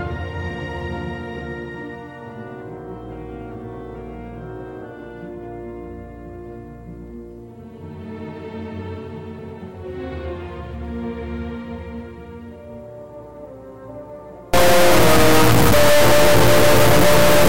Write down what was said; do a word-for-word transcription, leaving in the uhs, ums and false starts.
(no speech)